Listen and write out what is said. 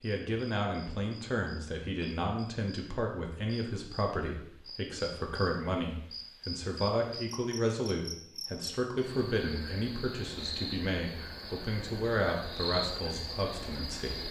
He had given out in plain terms that he did not intend to part with any of his property, except for current money, and Servadac, equally resolute, had strictly forbidden any purchases to be made, hoping to wear out the rascal's obstinacy.